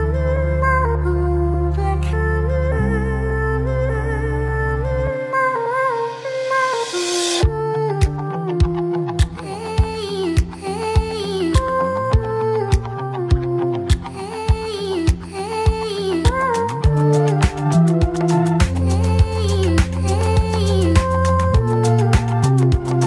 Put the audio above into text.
(no speech)